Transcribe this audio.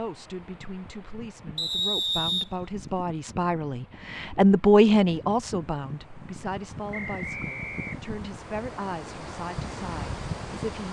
Joe stood between two policemen with a rope bound about his body spirally, and the boy Henny, also bound, beside his fallen bicycle, turned his ferret eyes from side to side, as if he